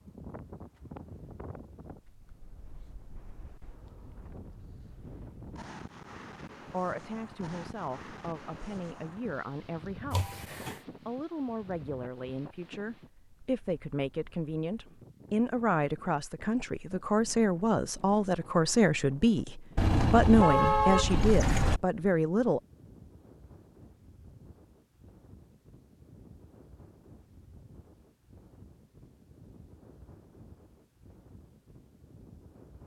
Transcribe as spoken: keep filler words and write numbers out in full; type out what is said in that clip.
Or a tax to himself of a penny a year on every house. A little more regularly in future, if they could make it convenient. In a ride across the country, the Corsair was all that a Corsair should be. But knowing, as she did, but very little